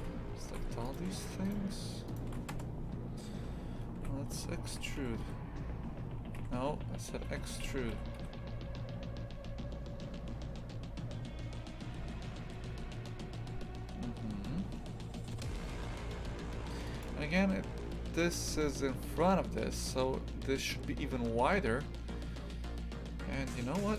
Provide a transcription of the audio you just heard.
Select all these things. Let's extrude. No, I said extrude. And again, this is in front of this, so this should be even wider. And you know what?